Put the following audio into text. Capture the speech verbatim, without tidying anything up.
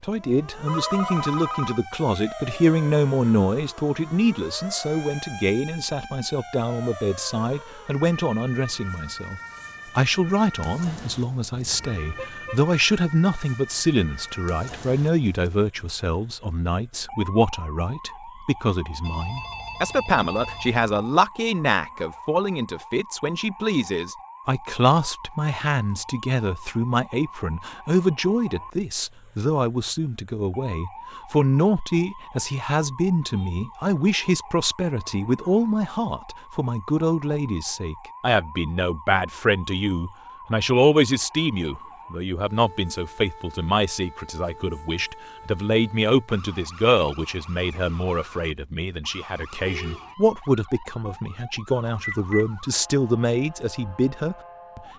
I did, and was thinking to look into the closet, but hearing no more noise, thought it needless, and so went again and sat myself down on the bedside, and went on undressing myself. I shall write on as long as I stay, though I should have nothing but silliness to write, for I know you divert yourselves on nights with what I write, because it is mine. As for Pamela, she has a lucky knack of falling into fits when she pleases. I clasped my hands together through my apron, overjoyed at this, though I was soon to go away. For naughty as he has been to me, I wish his prosperity with all my heart, for my good old lady's sake. I have been no bad friend to you, and I shall always esteem you, though you have not been so faithful to my secret as I could have wished, and have laid me open to this girl, which has made her more afraid of me than she had occasion. What would have become of me had she gone out of the room to still the maids, as he bid her?